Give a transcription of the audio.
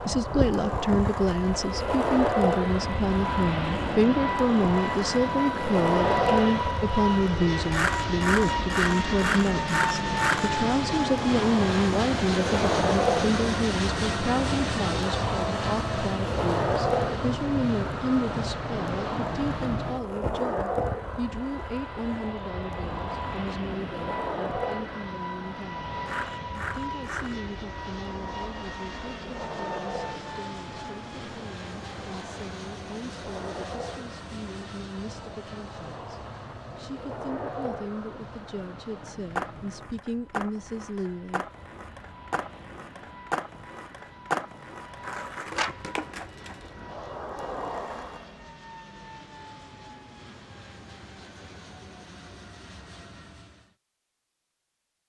Mrs. Blaylock turned to glance at sweeping compliments upon the Colonel, fingered for a moment the silvery curl that upon her bosom, then looked again toward the mountains. The trousers of the young man widened at the bottom, and their hands were proudly poised toward the off-black ears. Measuring it under the spell, petite and taller of Joe, he drew 8 $100 bills from his money belt and thanked them down in the hand. "I think I see you look up from my ride with your kids with friends, staring straight at the moon, and saying unsure that this was feeding my mystifications." She could think of nothing but what the judge had said in speaking of Mrs. Linley.